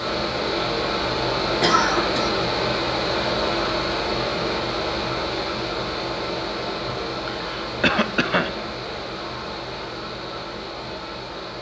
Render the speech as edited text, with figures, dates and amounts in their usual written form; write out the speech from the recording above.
(no speech)